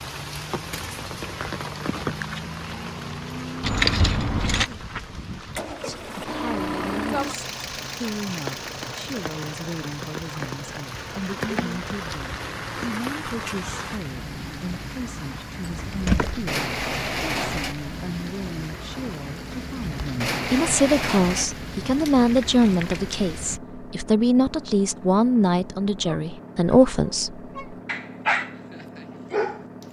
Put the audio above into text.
He must see the cause. He can demand adjournment of the case, if there be not at least one knight on the jury, and orphans.